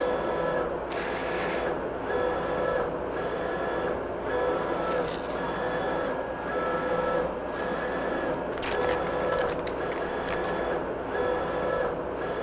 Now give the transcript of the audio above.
(no speech)